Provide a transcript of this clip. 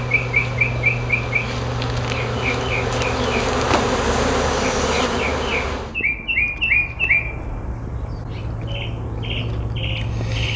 (no speech)